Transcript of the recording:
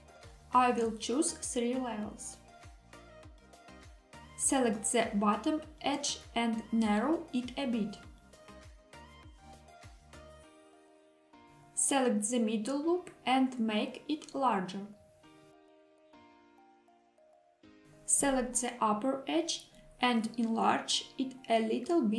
I will choose 3 levels. Select the bottom edge and narrow it a bit. Select the middle loop and make it larger. Select the upper edge and enlarge it a little bit